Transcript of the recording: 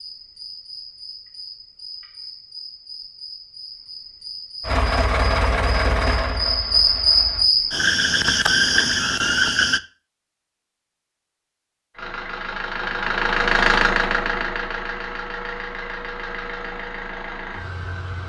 (no speech)